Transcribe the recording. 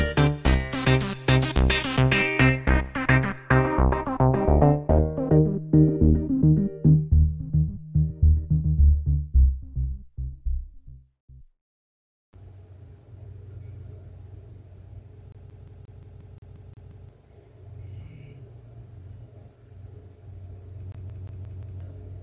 (no speech)